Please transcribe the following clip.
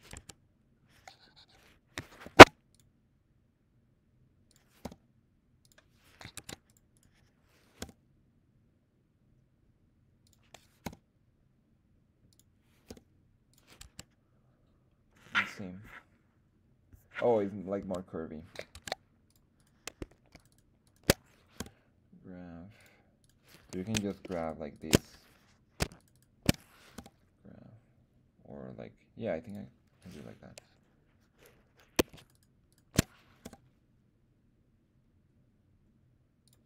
Oh, it's like more curvy. Grab. You can just grab like this. Grab. Or like, yeah, I think I can do it like that.